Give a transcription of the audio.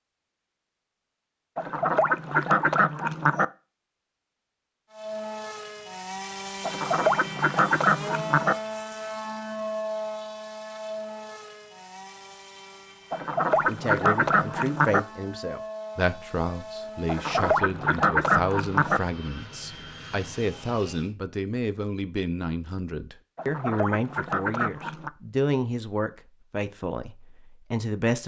Integrity and true faith in himself. That trout lay shattered into 1,000 fragments. I say 1,000, but they may have only been 900. Here he remained for 4 years, doing his work faithfully and to the best